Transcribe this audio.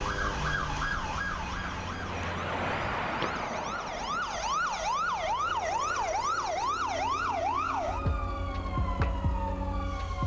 (no speech)